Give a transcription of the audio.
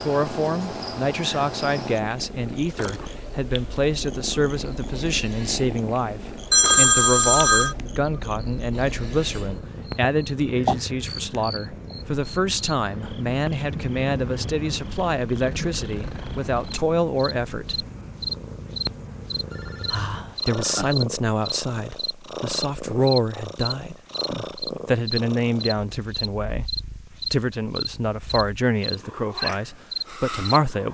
Chloroform, nitrous oxide gas, and ether had been placed at the service of the physician in saving life, and the revolver, gun cotton, and nitroglycerin added to the agencies for slaughter. For the first time, man had command of a steady supply of electricity without toil or effort. There was silence now outside. The soft roar had died. That had been a name down Tiverton way. Tiverton was not a far journey as the crow flies, but to Martha it